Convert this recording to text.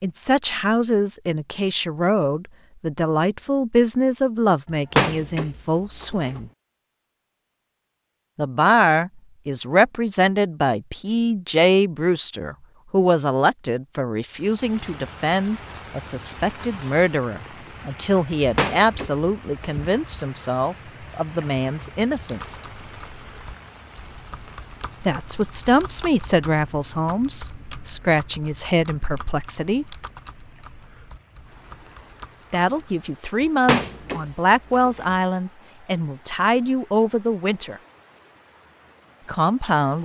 In such houses in Acacia Road, the delightful business of lovemaking is in full swing. The bar is represented by P.J. Brewster, who was elected for refusing to defend a suspected murderer until he had absolutely convinced himself of the man's innocence. "That's what stumps me," said Raffles Holmes, scratching his head in perplexity. "That'll give you 3 months on Blackwell's Island and will tide you over the winter." Compound